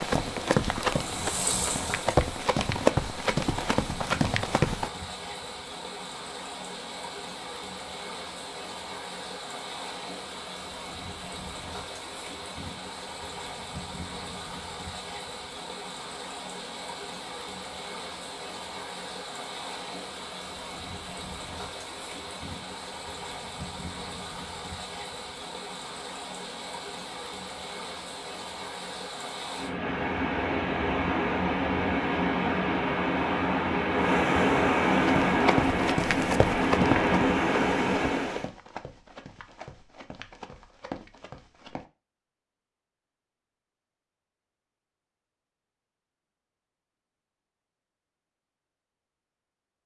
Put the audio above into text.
(no speech)